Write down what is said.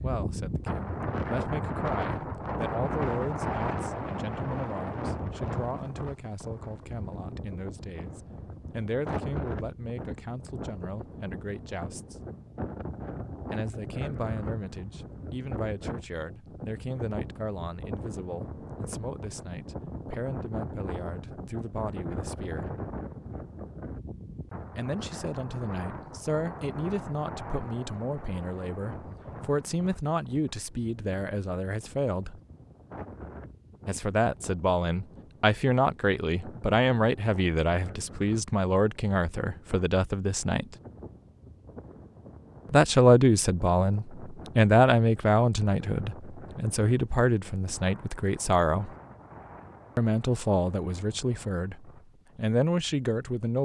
Well, said the king, let make a cry, that all the lords, knights, and gentlemen of arms should draw unto a castle called Camelot in those days, and there the king would let make a council general and a great jousts. And as they came by an hermitage, even by a churchyard, there came the knight Garlon invisible, and smote this knight, Perin de Montbeliard, through the body with a spear. And then she said unto the knight, Sir, it needeth not to put me to more pain or labour, for it seemeth not you to speed there as other has failed. As for that, said Balin, I fear not greatly, but I am right heavy that I have displeased my lord King Arthur for the death of this knight. That shall I do, said Balin, and that I make vow unto knighthood. And so he departed from this knight with great sorrow. Her mantle fall that was richly furred, and then was she girt with a noble